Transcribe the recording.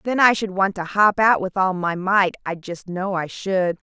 Then I should want to hop out with all my might. I just know I should.